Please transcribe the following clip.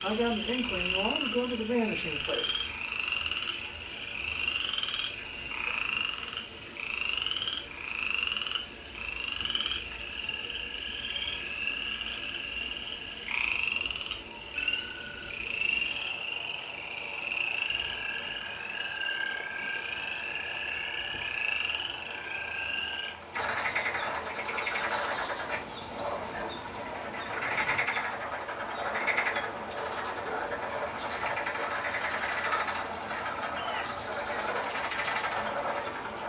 I got an inkling. Well, I want to go to the vanishing place.